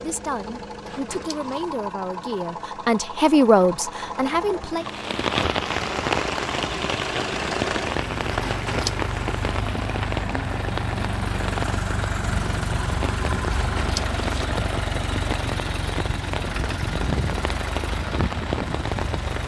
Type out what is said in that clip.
This done, we took the remainder of our gear and heavy robes, and having